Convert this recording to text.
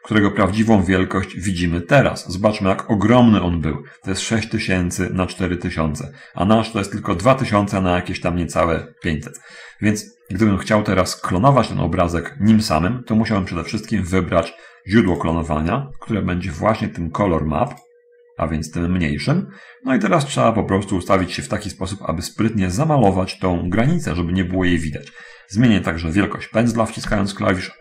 którego prawdziwą wielkość widzimy teraz. Zobaczmy, jak ogromny on był. To jest 6000 na 4000, a nasz to jest tylko 2000 na jakieś tam niecałe 500. Więc gdybym chciał teraz klonować ten obrazek nim samym, to musiałbym przede wszystkim wybrać źródło klonowania, które będzie właśnie tym color map, a więc tym mniejszym. No i teraz trzeba po prostu ustawić się w taki sposób, aby sprytnie zamalować tą granicę, żeby nie było jej widać. Zmienię także wielkość pędzla, wciskając klawisz